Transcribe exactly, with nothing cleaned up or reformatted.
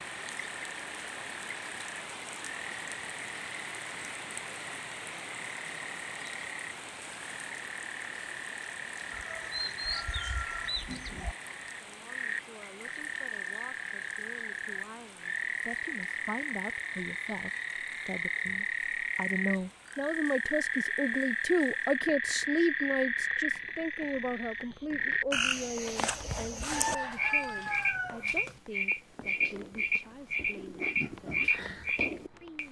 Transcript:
That you must find out for yourself, said the king. I don't know. Now that my tusk is ugly too, I can't sleep nights just thinking about how completely ugly I am. I weep all the time. I don't think that should be child's play, said the king.